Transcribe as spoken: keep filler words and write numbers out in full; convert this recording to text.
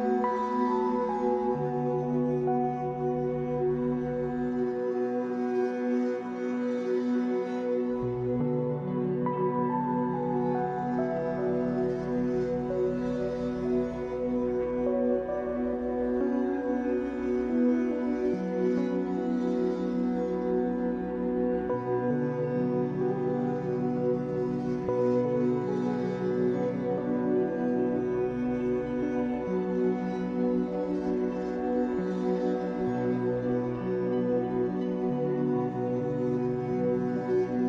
(no speech)